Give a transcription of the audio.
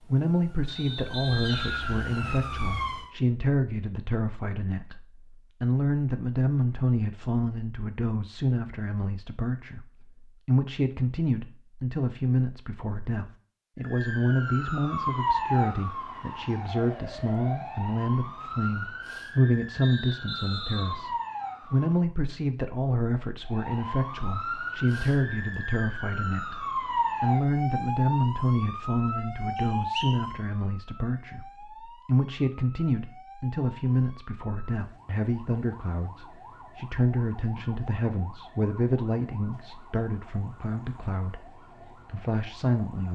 When Emily perceived that all her efforts were ineffectual, she interrogated the terrified Annette, and learned that Madame Montoni had fallen into a doze soon after Emily's departure, in which she had continued until a few minutes before her death. It was in one of these moments of obscurity that she observed a small and lambent flame moving at some distance on the terrace. When Emily perceived that all her efforts were ineffectual, she interrogated the terrified Annette, and learned that Madame Montoni had fallen into a doze soon after Emily's departure, in which she had continued until a few minutes before her death. Heavy thunderclouds, she turned her attention to the heavens, where the vivid lightnings darted from cloud to cloud and flashed silently